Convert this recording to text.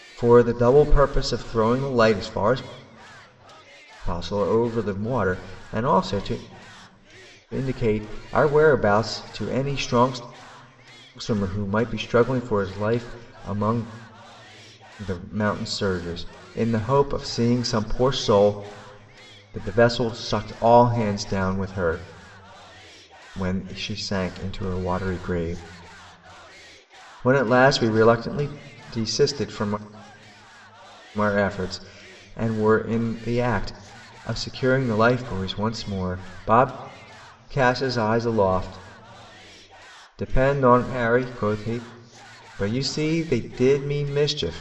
for the double purpose of throwing the light as far as possible over the water, and also to indicate our whereabouts to any strong swimmer who might be struggling for his life among the mountain surges, in the hope of seeing some poor soul that the vessel sucked all hands down with her when she sank into her watery grave. When at last we reluctantly desisted from our efforts and were in the act of securing the lifebuoys once more, Bob cast his eyes aloft. "Depend on Harry," quoth he, "but you see they did mean mischief.